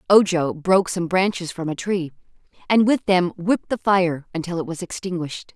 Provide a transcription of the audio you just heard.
Ojo broke some branches from a tree, and with them whipped the fire until it was extinguished.